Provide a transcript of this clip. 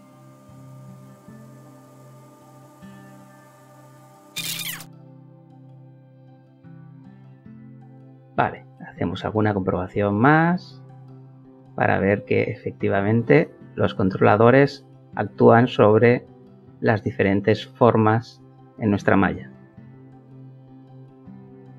Vale, hacemos alguna comprobación más para ver que efectivamente los controladores actúan sobre las diferentes formas en nuestra malla.